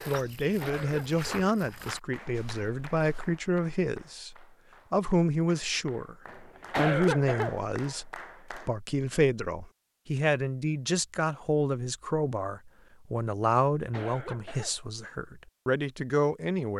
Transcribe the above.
Lord David had Josiana discreetly observed by a creature of his, of whom he was sure, and whose name was Barkilphedro. He had indeed just got hold of his crowbar when a loud and welcome hiss was heard. Ready to go anywhere